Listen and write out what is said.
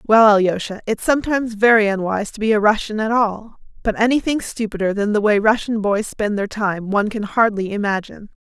Well, Alyosha, it's sometimes very unwise to be a Russian at all, but anything stupider than the way Russian boys spend their time one can hardly imagine.